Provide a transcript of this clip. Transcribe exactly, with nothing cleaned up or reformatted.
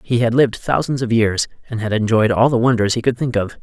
He had lived thousands of years, and had enjoyed all the wonders he could think of.